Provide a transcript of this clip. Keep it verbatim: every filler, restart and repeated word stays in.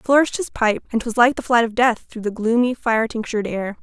flourished his pipe, and 'twas like the flight of death through the gloomy, fire-tinctured air.